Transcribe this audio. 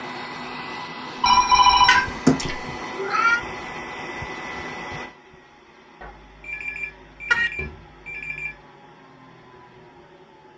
(no speech)